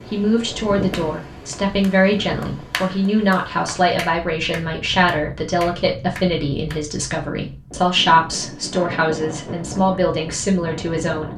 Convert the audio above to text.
He moved toward the door, stepping very gently, for he knew not how slight a vibration might shatter the delicate affinity in his discovery. Saw shops, storehouses, and small buildings similar to his own,